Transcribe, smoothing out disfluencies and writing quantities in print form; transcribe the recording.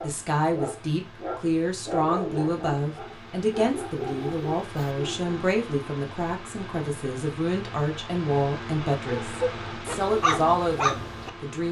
The sky was deep, clear, strong blue above, and against the blue the wallflowers shone bravely from the cracks and crevices of ruined arch and wall and buttress. So it was all over. The dream